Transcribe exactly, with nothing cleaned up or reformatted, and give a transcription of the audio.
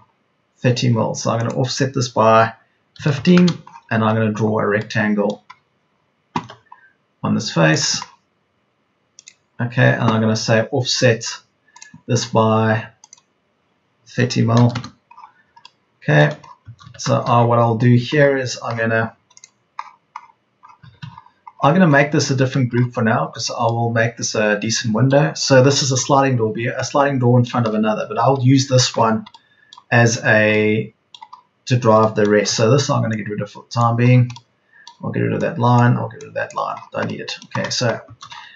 thirty mils. So I'm going to offset this by fifteen, and I'm going to draw a rectangle on this face. Okay, and I'm going to say offset this by thirty mil. Okay, so uh, what I'll do here is I'm going to I'm going to make this a different group for now, because I will make this a decent window. So this is a sliding door, be a sliding door in front of another, but I'll use this one as a to drive the rest. So this I'm going to get rid of for the time being. I'll get rid of that line. I'll get rid of that line. Don't need it. Okay, so